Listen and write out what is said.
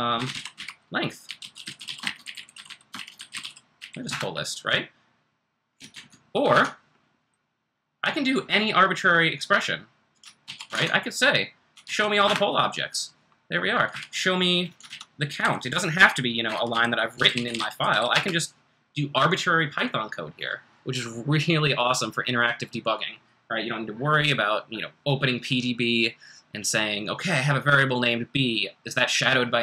length. I just pull list, right? Or I can do any arbitrary expression, right? I could say, show me all the poll objects. There we are. Show me the count. It doesn't have to be, you know, a line that I've written in my file. I can just do arbitrary Python code here, which is really awesome for interactive debugging, right? You don't need to worry about, you know, opening PDB and saying, okay, I have a variable named B. Is that shadowed by